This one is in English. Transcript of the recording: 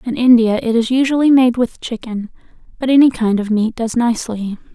In India, it is usually made with chicken, but any kind of meat does nicely.